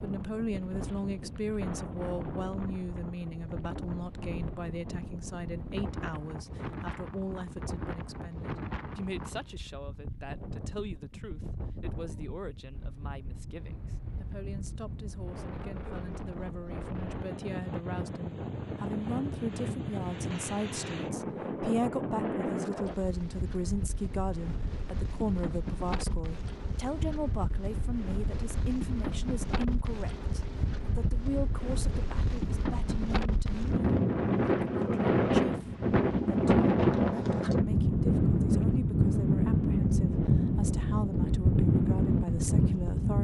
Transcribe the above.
But Napoleon, with his long experience of war, well knew the meaning of a battle not gained by the attacking side in 8 hours after all efforts had been expended. He made such a show of it that, to tell you the truth, it was the origin of my misgivings. Napoleon stopped his horse and again fell into the reverie from which Berthier had aroused him. Having run through different yards and side streets, Pierre got back with his little burden to the Grzinski garden at the corner of the Povarskoy. Tell General Barclay from me that his information is incorrect, and that the real course of the battle is better known to me, the Commander-in-Chief, than to you. Matters were making difficulties only because they were apprehensive as to how the matter would be regarded by the secular authorities.